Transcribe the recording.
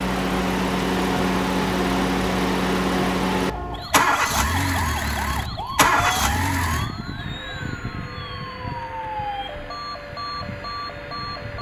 (no speech)